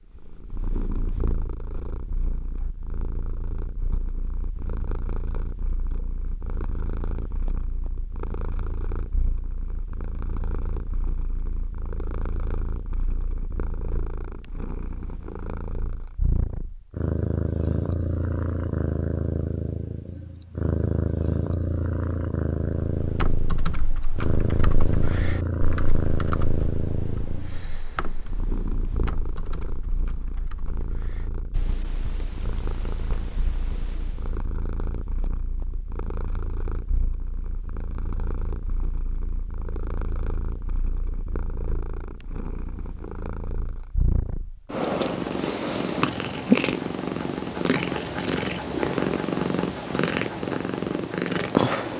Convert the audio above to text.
(no speech)